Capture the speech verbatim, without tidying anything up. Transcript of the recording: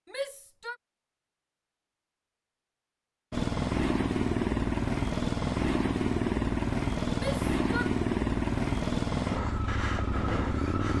Mister Mister